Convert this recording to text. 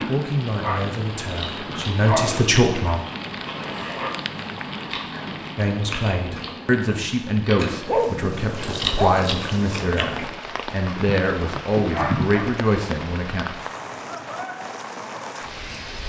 Walking lightly over the town, she noticed the chalk mark. The game was played. Herds of sheep and goats, which were kept for supplies of commissariat, and there was always great rejoicing when a camp